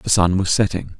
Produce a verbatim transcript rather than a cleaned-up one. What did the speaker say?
The sun was setting.